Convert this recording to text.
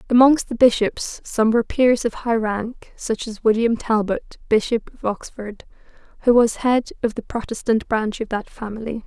Amongst the bishops, some were peers of high rank, such as William Talbot, Bishop of Oxford, who was head of the Protestant branch of that family.